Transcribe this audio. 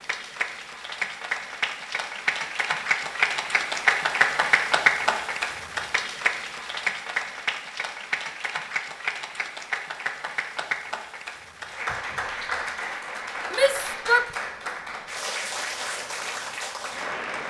(no speech)